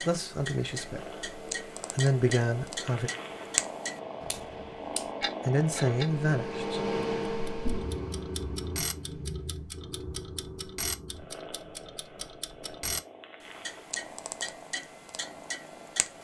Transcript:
thus unto me she spake, and then began out it, and in saying vanished.